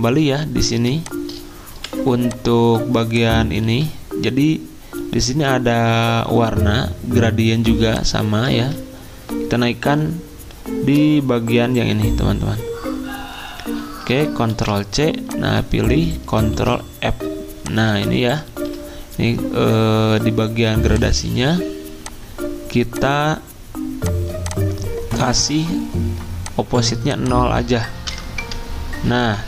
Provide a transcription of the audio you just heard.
Kembali ya di sini untuk bagian ini. Jadi di sini ada warna gradien juga sama ya. Kita naikkan di bagian yang ini teman-teman. Oke, Ctrl C. Nah, pilih Ctrl F. Nah, ini ya. Ini di bagian gradasinya kita kasih opposite-nya 0 aja. Nah,